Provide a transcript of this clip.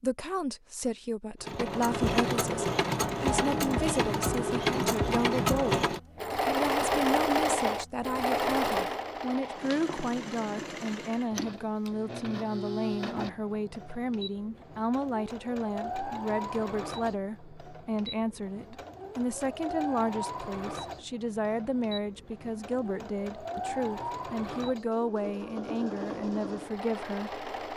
"The Count," said Hubert, with laughing emphasis, "has not been visible since he entered yonder door, and there has been no message that I have heard." When it grew quite dark and Anna had gone lilting down the lane on her way to prayer meeting, Alma lighted her lamp, read Gilbert's letter, and answered it. In the second and largest place, she desired the marriage because Gilbert did, the truth, and he would go away in anger and never forgive her.